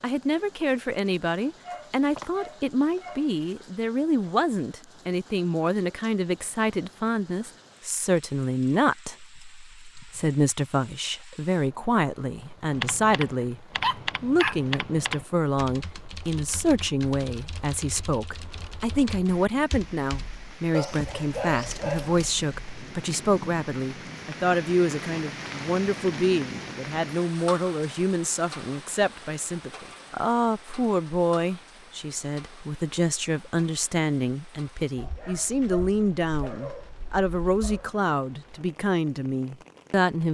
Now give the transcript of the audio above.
I had never cared for anybody, and I thought it might be there really wasn't anything more than a kind of excited fondness. "Certainly not," said Mr. Fyshe, very quietly and decidedly, looking at Mr. Furlong in a searching way as he spoke. "I think I know what happened now." Mary's breath came fast and her voice shook, but she spoke rapidly. "I thought of you as a kind of wonderful being that had no mortal or human suffering except by sympathy." "Ah, poor boy," she said, with a gesture of understanding and pity. "You seemed to lean down out of a rosy cloud to be kind to me." Gotten him